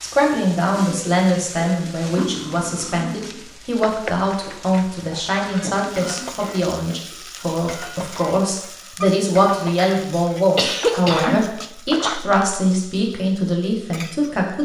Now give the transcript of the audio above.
Scrambling down the slender stem by which it was suspended, he walked out onto the shining surface of the orange, for, of course, that is what the yellow ball was. However, each thrust his beak into the leaf and took a good